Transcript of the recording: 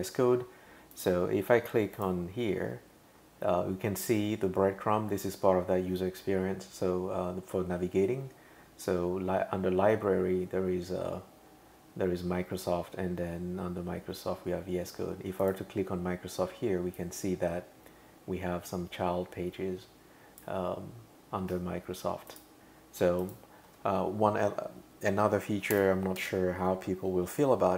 code. So if I click on here, you can see the breadcrumb. This is part of that user experience. So for navigating, so under library there is Microsoft, and then under Microsoft we have VS Code. If I were to click on Microsoft here, we can see that we have some child pages under Microsoft. So another feature, I'm not sure how people will feel about